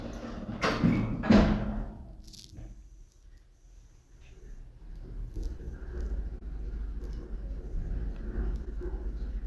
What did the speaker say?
(no speech)